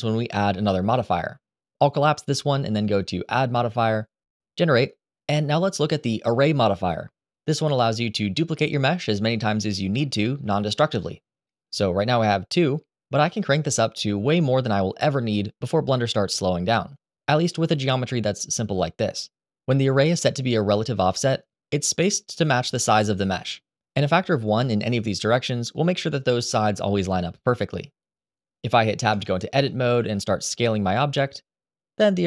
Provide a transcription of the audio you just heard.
when we add another modifier. I'll collapse this one and then go to Add Modifier, Generate, and now let's look at the Array modifier. This one allows you to duplicate your mesh as many times as you need to non-destructively. So right now I have 2, but I can crank this up to way more than I will ever need before Blender starts slowing down, at least with a geometry that's simple like this. When the array is set to be a relative offset, it's spaced to match the size of the mesh, and a factor of 1 in any of these directions will make sure that those sides always line up perfectly. If I hit Tab to go into edit mode and start scaling my object, then the